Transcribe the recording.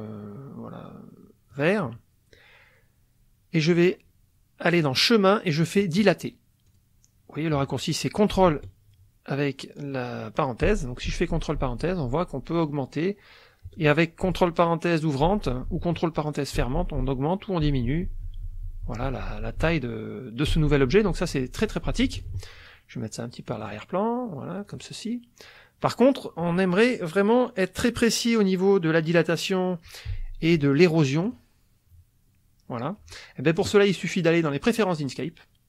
vert. Et je vais aller dans chemin et je fais dilater. Vous voyez, le raccourci c'est CTRL avec la parenthèse. Donc si je fais CTRL parenthèse, on voit qu'on peut augmenter. Et avec CTRL parenthèse ouvrante ou CTRL parenthèse fermante, on augmente ou on diminue. Voilà la taille de ce nouvel objet. Donc ça c'est très très pratique. Je vais mettre ça un petit peu à l'arrière-plan, voilà, comme ceci. Par contre, on aimerait vraiment être très précis au niveau de la dilatation et de l'érosion. Voilà. Et bien pour cela, il suffit d'aller dans les préférences d'Inkscape.